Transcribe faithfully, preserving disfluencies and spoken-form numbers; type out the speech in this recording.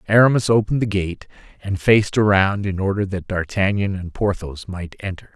Aramis opened the gate and faced around in order that D'Artagnan and Porthos might enter.